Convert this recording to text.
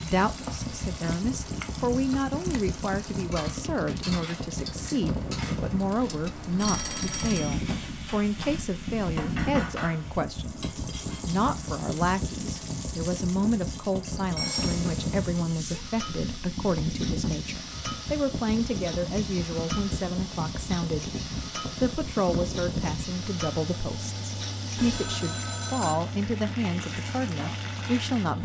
"Doubtless," said Aramis; "for we not only require to be well served in order to succeed, but moreover not to fail; for in case of failure heads are in question. Not for our lackeys." There was a moment of cold silence, during which everyone was affected according to his nature. They were playing together as usual when 7 o'clock sounded. The patrol was heard passing to double the posts. If it should fall into the hands of the cardinal, we shall not